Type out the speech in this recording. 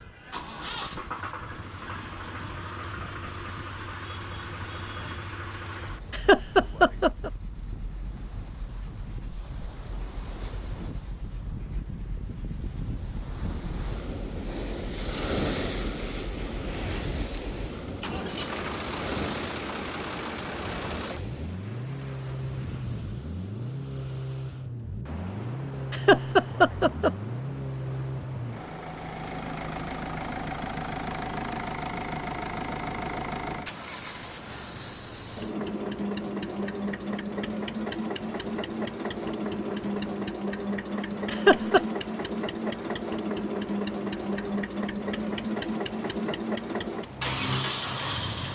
(no speech)